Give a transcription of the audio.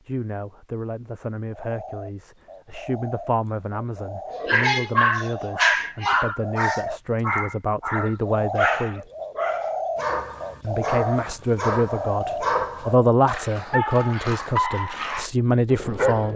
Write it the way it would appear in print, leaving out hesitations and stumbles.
Juno, the relentless enemy of Hercules, assuming the form of an Amazon, mingled among the others and spread the news that a stranger was about to lead away their queen, and became master of the river god, although the latter, according to his custom, assumed many different forms.